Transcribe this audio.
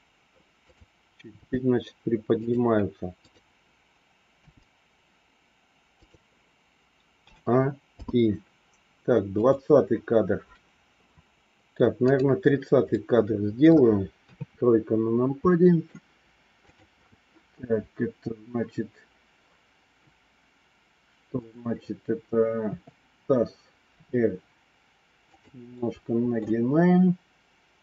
Чуть-чуть, значит, приподнимаются. И так, 20-й кадр. Так, наверное, 30-й кадр сделаю. Тройка на нампаде. Так, это значит, что значит, это таз R. Немножко нагинаем.